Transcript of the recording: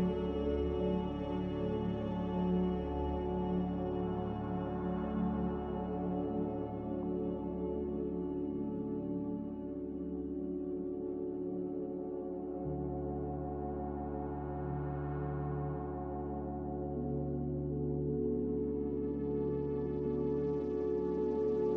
(no speech)